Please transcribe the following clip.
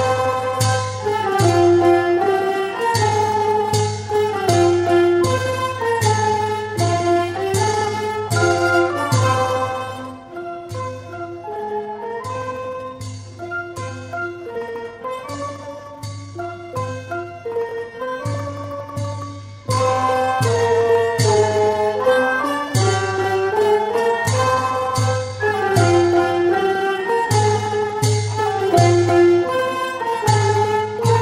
(no speech)